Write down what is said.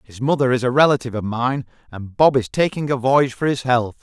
His mother is a relative of mine, and Bob is taking a voyage for his health.